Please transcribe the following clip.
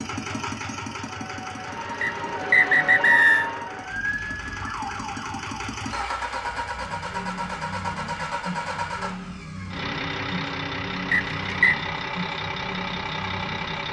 (no speech)